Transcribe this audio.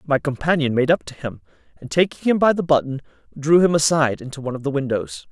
My companion made up to him, and taking him by the button, drew him aside into one of the windows.